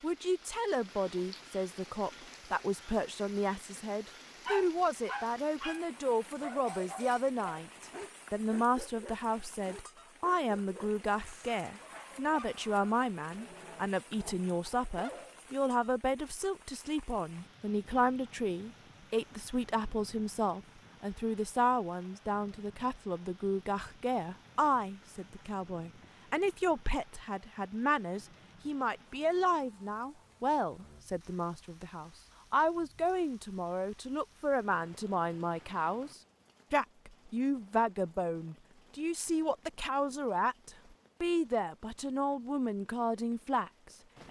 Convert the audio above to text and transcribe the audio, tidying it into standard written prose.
"Would you tell a body," says the cock that was perched on the ass's head, "who was it that opened the door for the robbers the other night?" Then the master of the house said, "I am the Gruagach Gaire. Now that you are my man, and have eaten your supper, you'll have a bed of silk to sleep on." Then he climbed a tree, ate the sweet apples himself, and threw the sour ones down to the cattle of the Gruagach Gaire. "Aye," said the cowboy, "and if your pet had had manners, he might be alive now." "Well," said the master of the house, "I was going tomorrow to look for a man to mind my cows." "Jack, you vagabone, do you see what the cows are at?" "Be there but an old woman carding flax,